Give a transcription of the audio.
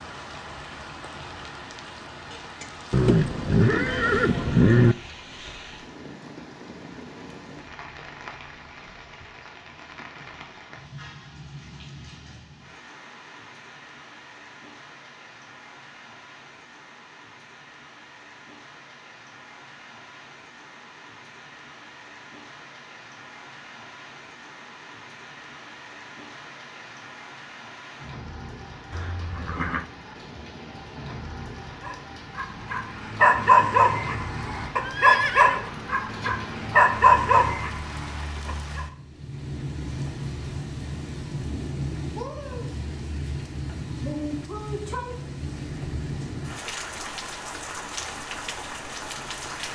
(no speech)